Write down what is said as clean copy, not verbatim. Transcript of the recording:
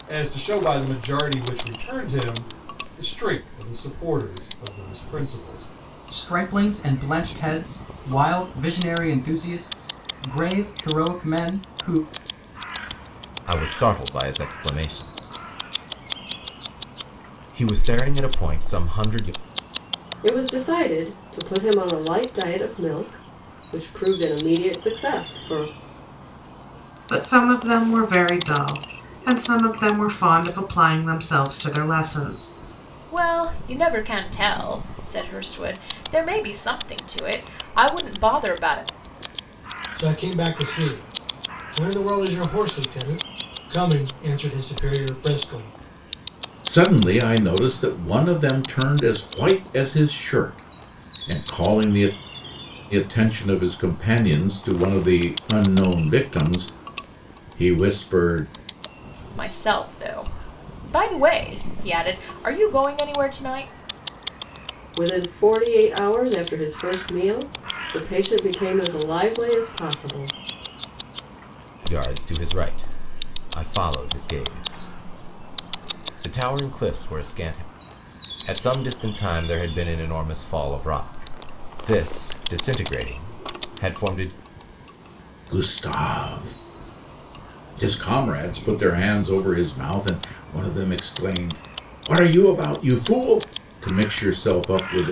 as to show by the majority which returned him the strength of the supporters of those principles. Striplings and blenched heads, wild, visionary enthusiasts, grave, heroic men who... I was startled by his exclamation. He was staring at a point some 100 yards. It was decided to put him on a light diet of milk, which proved an immediate success for... But some of them were very dull, and some of them were fond of applying themselves to their lessons. Well, you never can tell, said Hurstwood. There may be something to it. I wouldn't bother about it. So I came back to see. Where in the world is your horse, Lieutenant? Coming, answered his superior briskly. Suddenly I noticed that one of them turned as white as his shirt, and calling the attention of his companions to one of the unknown victims, he whispered, Myself, though. By the way, he added, are you going anywhere tonight? Within 48 hours after his first meal, the patient became as lively as possible. Yards to his right, I followed his gaze. The towering cliffs were ascant. At some distant time there had been an enormous fall of rock. This, disintegrating, had formed a... Gustav! His comrades put their hands over his mouth, and one of them exclaimed, What are you about, you fool? To mix yourself up with